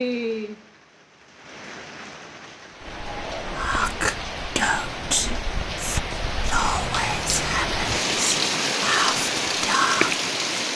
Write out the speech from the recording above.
(no speech)